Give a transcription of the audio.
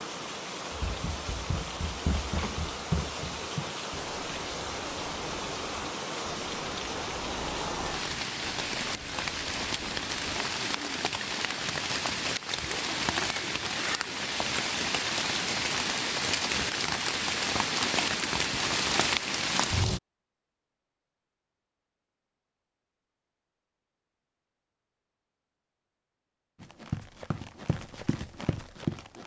(no speech)